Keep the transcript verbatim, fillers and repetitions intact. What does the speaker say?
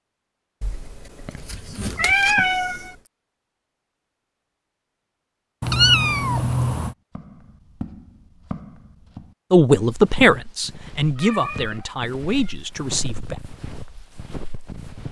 the will of the parents and give up their entire wages to receive back.